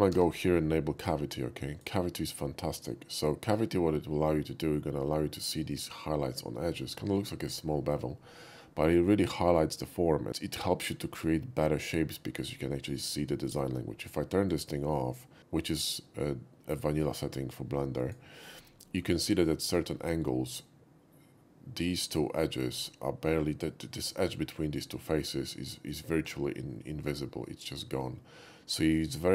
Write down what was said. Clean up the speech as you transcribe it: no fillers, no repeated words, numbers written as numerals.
I go here and enable cavity, okay? Cavity is fantastic. So cavity, what it will allow you to do, it's going to allow you to see these highlights on edges. Kind of looks like a small bevel, but it really highlights the form. It helps you to create better shapes because you can actually see the design language. If I turn this thing off, which is a vanilla setting for Blender, you can see that at certain angles, these two edges are barely, this edge between these two faces is virtually invisible. It's just gone. So it's very